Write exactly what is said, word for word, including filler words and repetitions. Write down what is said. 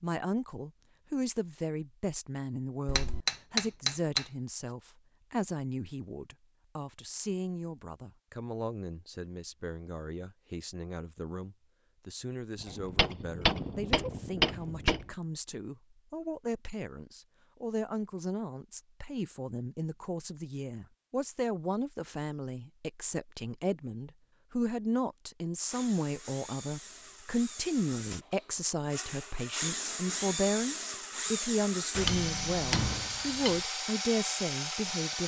My uncle, who is the very best man in the world, has exerted himself, as I knew he would, after seeing your brother." "Come along, then," said Miss Berengaria, hastening out of the room. "The sooner this is over, the better." They little think how much it comes to, or what their parents, or their uncles and aunts, pay for them in the course of the year. Was there one of the family, excepting Edmund, who had not, in some way or other, continually exercised her patience and forbearance? If he understood me as well, he would, I dare say, behave differently.